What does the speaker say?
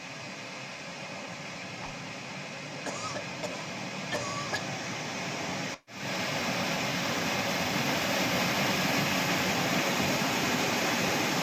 (no speech)